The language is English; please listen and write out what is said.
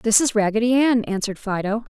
"This is Raggedy Ann," answered Fido.